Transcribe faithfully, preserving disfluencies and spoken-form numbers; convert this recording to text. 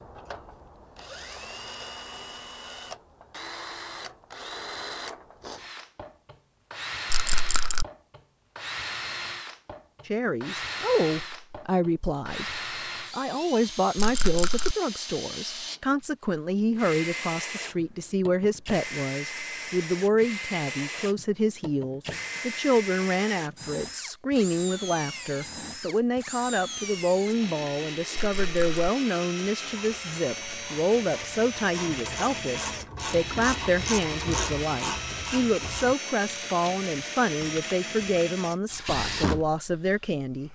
Cherries? Oh, I replied. I always bought my pills at the drugstores. Consequently, he hurried across the street to see where his pet was, with the worried Tabby close at his heels. The children ran after it, screaming with laughter, but when they caught up to the rolling ball and discovered their well-known mischievous Zip rolled up so tight he was helpless, they clapped their hands with delight. He looked so crestfallen and funny that they forgave him on the spot for the loss of their candy.